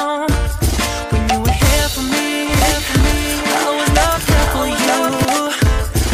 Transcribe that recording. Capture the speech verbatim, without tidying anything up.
(no speech)